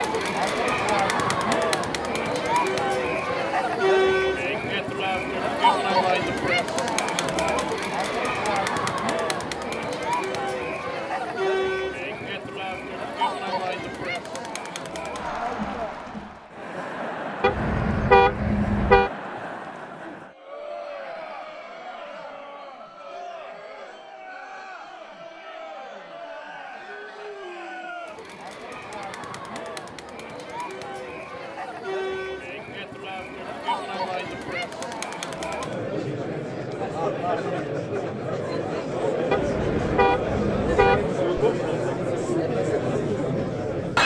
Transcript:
(no speech)